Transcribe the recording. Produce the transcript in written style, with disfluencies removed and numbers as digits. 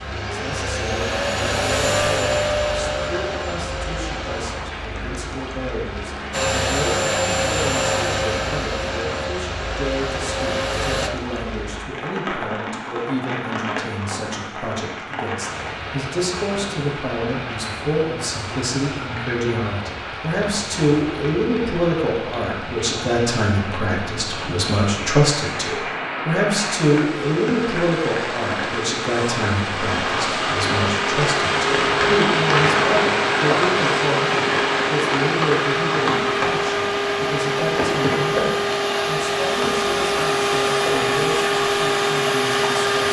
His discourse to the Parliament was full of simplicity and cordiality. Perhaps, too, a little political art, which at that time he practiced, was much trusted to.